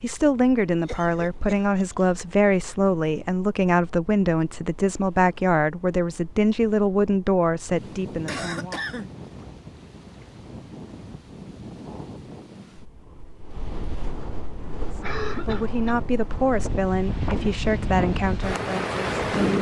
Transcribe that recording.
He still lingered in the parlor, putting on his gloves very slowly and looking out of the window into the dismal backyard where there was a dingy little wooden door set deep in the stone wall. But would he not be the poorest villain if he shirked that encounter, Francis?